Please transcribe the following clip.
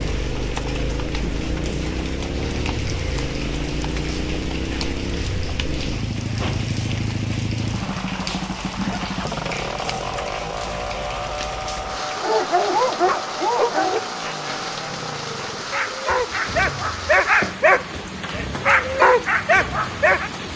(no speech)